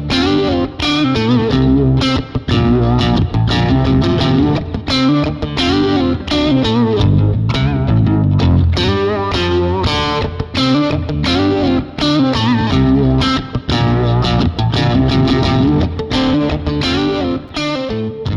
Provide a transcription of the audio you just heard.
(no speech)